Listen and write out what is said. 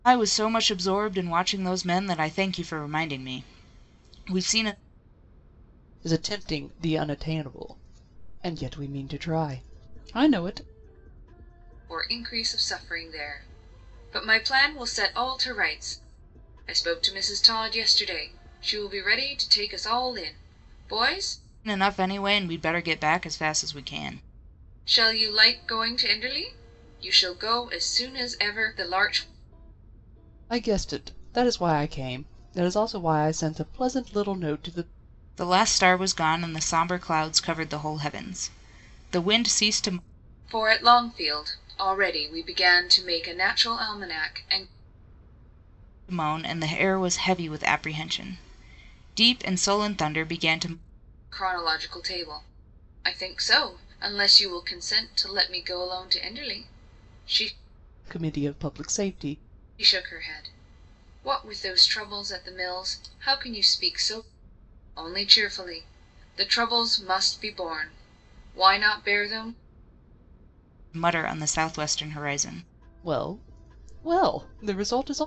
I was so much absorbed in watching those men that I thank you for reminding me. We've seen a is attempting the unattainable, and yet we mean to try. I know it. Or increase of suffering there. But my plan will set all to rights. I spoke to Mrs. Todd yesterday. She will be ready to take us all in. Boys? Enough anyway, and we'd better get back as fast as we can. Shall you like going to Enderley? You shall go as soon as ever the larch... I guessed it. That is why I came. That is also why I sent a pleasant little note to the... The last star was gone, and the somber clouds covered the whole heavens. The wind ceased to... For at Longfield, already we began to make a natural almanac, and... moan, and the air was heavy with apprehension. Deep and sullen thunder began to... Chronological table. I think so, unless you will consent to let me go alone to Enderley. She... Committee of Public Safety. She shook her head. What with those troubles at the mills, how can you speak so... Only cheerfully. The troubles must be borne. Why not bear them? Mutter on the southwestern horizon. Well, the result is